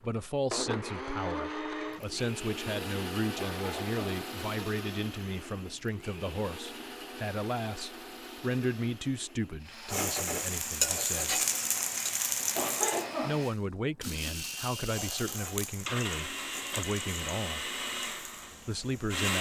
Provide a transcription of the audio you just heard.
but a false sense of power, a sense which had no root and was merely vibrated into me from the strength of the horse, had, alas, rendered me too stupid to listen to anything he said. No one would wake me, and how could I be certain of waking early, of waking at all? The sleepers in